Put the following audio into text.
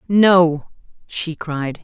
"No," she cried.